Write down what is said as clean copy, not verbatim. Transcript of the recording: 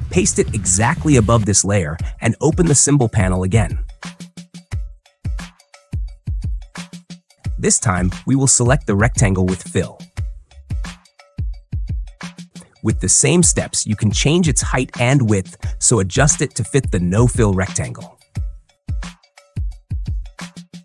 Paste it exactly above this layer and open the symbol panel again. This time, we will select the rectangle with fill. With the same steps, you can change its height and width, so adjust it to fit the no-fill rectangle.